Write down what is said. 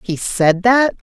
He said that?